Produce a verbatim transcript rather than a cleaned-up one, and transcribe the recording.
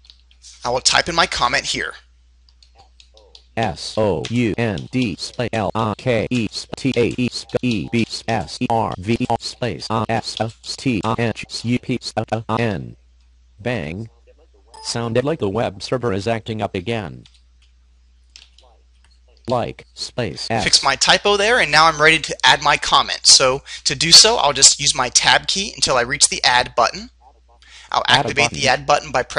I will type in my comment here. S O U N D L I K E T A E E B S E R V space I S S T I N U P S I N. Bang. Sounded like the web server is acting up again. Like, space, F. Fix my typo there, and now I'm ready to add my comment. So, to do so, I'll just use my tab key until I reach the add button. I'll add activate the add button by pressing